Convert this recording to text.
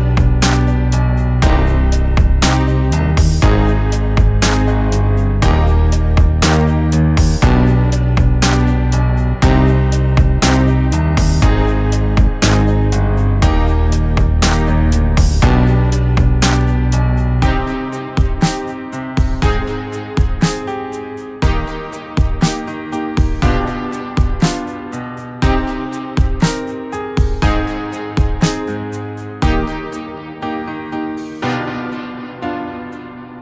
(no speech)